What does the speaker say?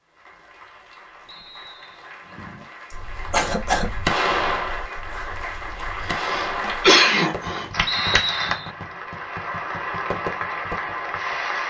(no speech)